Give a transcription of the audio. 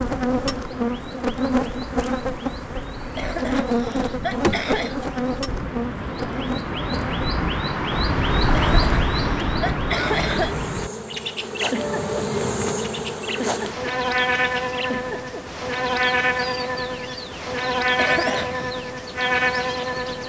(no speech)